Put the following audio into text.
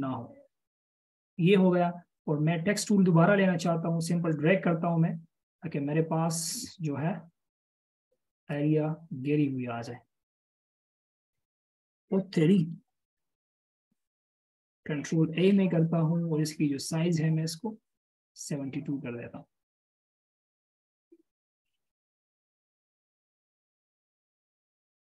ना हो। ये हो गया। और मैं टेक्स्ट टूल दोबारा लेना चाहता हूँ, सिंपल ड्रैग करता हूँ मैं, ताकि मेरे पास जो है एरिया घेरी हुई आ जाए। और तेरी कंट्रोल ए में करता हूँ और इसकी जो साइज है मैं इसको 72 कर देता हूँ।